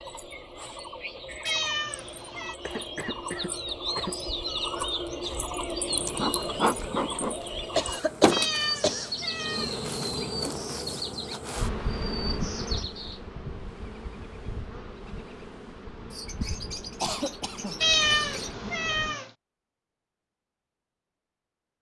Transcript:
(no speech)